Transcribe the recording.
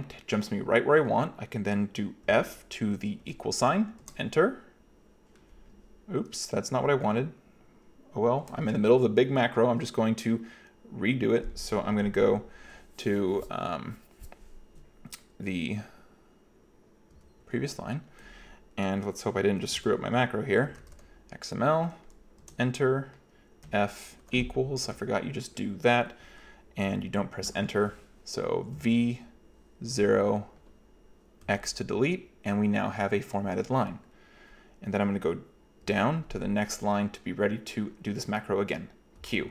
It jumps me right where I want. I can then do F to the equal sign, enter. Oops, that's not what I wanted. Oh well, I'm in the middle of the big macro. I'm just going to redo it. So I'm going to go to the previous line. And let's hope I didn't just screw up my macro here. XML, enter, F equals. I forgot you just do that. And you don't press enter. So V0, X to delete. And we now have a formatted line. And then I'm going to go down to the next line to be ready to do this macro again. Q.